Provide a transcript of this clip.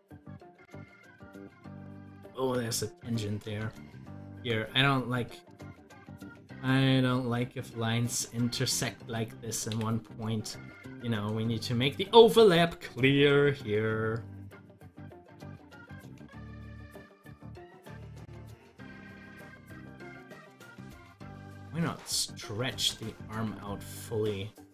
Oh, there's a tangent there. Here, I don't like if lines intersect like this in one point. You know, we need to make the overlap clear here. Why not stretch the arm out fully?